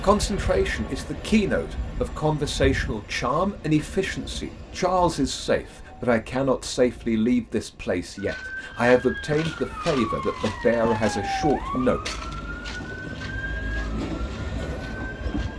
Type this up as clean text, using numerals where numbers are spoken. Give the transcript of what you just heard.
Concentration is the keynote of conversational charm and efficiency. Charles is safe, but I cannot safely leave this place yet. I have obtained the favor that the bearer has a short note.